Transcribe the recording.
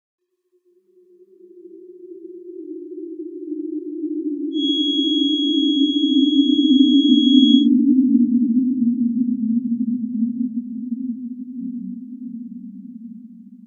(no speech)